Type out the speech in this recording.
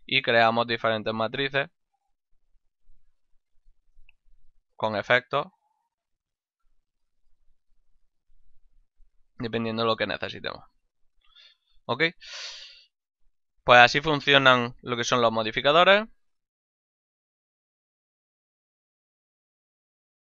y creamos diferentes matrices con efectos dependiendo de lo que necesitemos. ¿Ok? Pues así funcionan lo que son los modificadores.